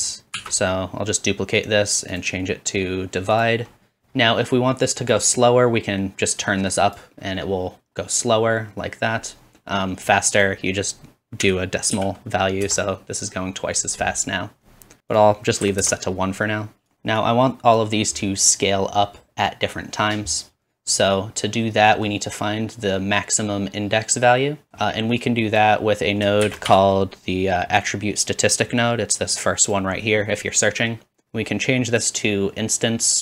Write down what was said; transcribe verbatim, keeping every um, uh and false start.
So I'll just duplicate this and change it to divide. Now, if we want this to go slower, we can just turn this up and it will go slower like that. Um, faster, you just do a decimal value. So this is going twice as fast now, but I'll just leave this set to one for now. Now I want all of these to scale up at different times. So to do that, we need to find the maximum index value. Uh, and we can do that with a node called the uh, attribute statistic node. It's this first one right here if you're searching. We can change this to instance